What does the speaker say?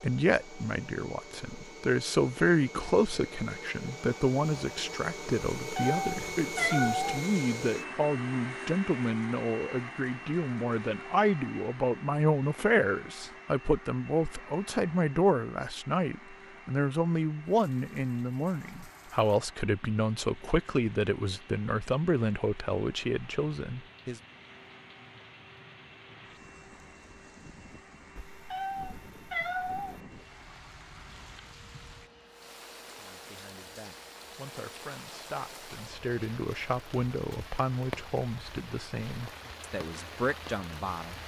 And yet, my dear Watson, there is so very close a connection that the one is extracted out of the other. It seems to me that all you gentlemen know a great deal more than I do about my own affairs. I put them both outside my door last night, and there was only one in the morning. How else could it be known so quickly that it was the Northumberland Hotel which he had chosen? Once our friend stopped and stared into a shop window upon which Holmes did the same. That was bricked on the bottom.